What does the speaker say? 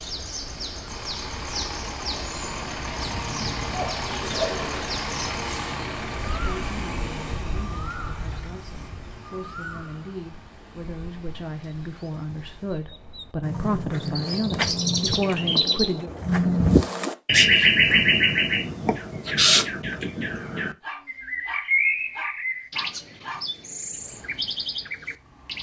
Both in them indeed were those which I had before understood, but I profited by another, before I had quitted your